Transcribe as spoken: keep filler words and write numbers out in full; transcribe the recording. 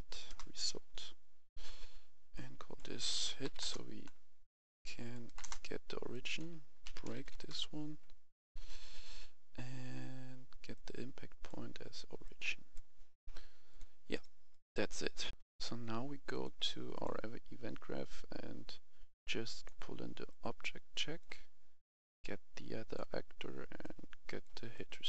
result and call this hit, so we can get the origin, break this one, and get the impact point as origin. Yeah, that's it. So now we go to our event graph and just pull in the object check, get the other actor and get the hit result.